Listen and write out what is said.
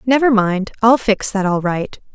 Never mind, I'll fix that all right.